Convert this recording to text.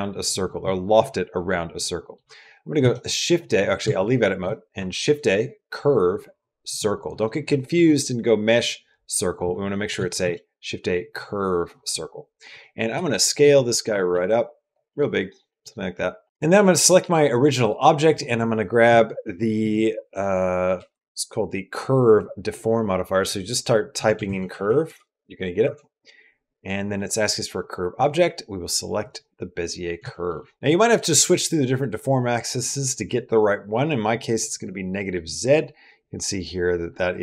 a circle, or loft it around a circle. I'm going to go Shift A, actually I'll leave edit mode, and Shift A, curve, circle. Don't get confused and go mesh circle. We want to make sure it's a Shift A, curve, circle. And I'm going to scale this guy right up, real big, something like that. And then I'm going to select my original object, and I'm going to grab the, it's called the curve deform modifier. So you just start typing in curve, you're going to get it. And then it's asking us for a curve object. We will select the Bezier curve. Now you might have to switch through the different deform axes to get the right one. In my case, it's going to be -Z. You can see here that that